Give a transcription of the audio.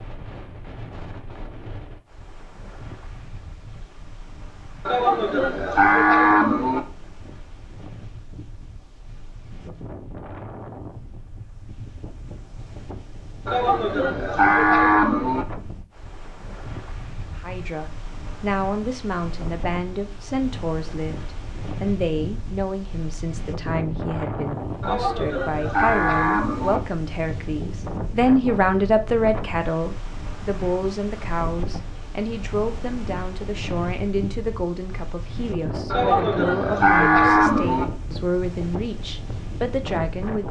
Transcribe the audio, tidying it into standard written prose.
Hydra. Now on this mountain a band of centaurs lived, and they, knowing him since the time he had been fostered by Chiron, welcomed Heracles. Then he rounded up the red cattle, the bulls and the cows, and he drove them down to the shore and into the golden cup of Helios, where the glow of Minos' staves were within reach. But the dragon, with